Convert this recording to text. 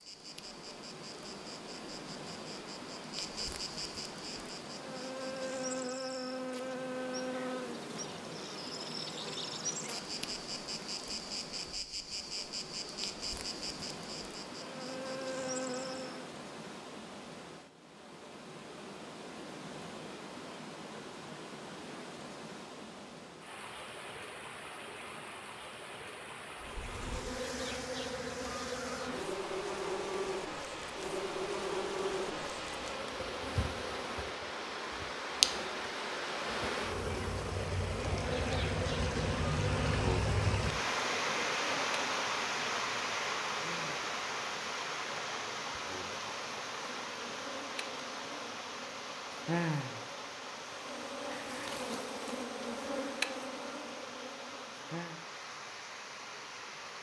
(no speech)